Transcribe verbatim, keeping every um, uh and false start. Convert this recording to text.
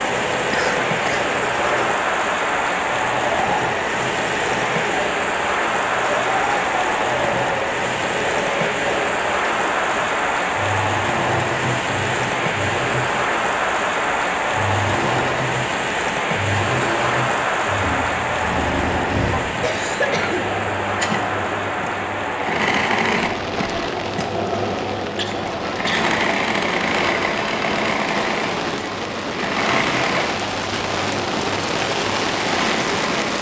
(no speech)